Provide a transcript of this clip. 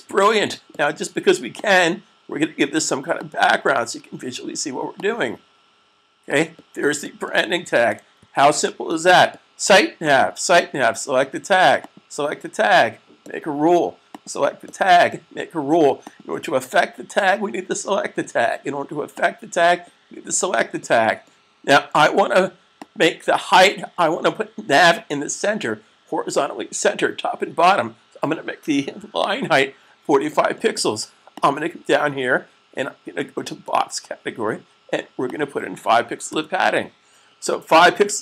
Brilliant. Now, just because we can, we're going to give this some kind of background so you can visually see what we're doing. Okay, there's the branding tag. How simple is that? Site nav, select the tag, make a rule. Select the tag, make a rule. In order to affect the tag, we need to select the tag. In order to affect the tag, we need to select the tag. Now, I want to make the height, I want to put nav in the center, horizontally centered, top and bottom. So I'm going to make the line height 45 pixels. I'm going to come down here, and I'm going to go to box category, and we're going to put in 5 pixels of padding. So 5 pixels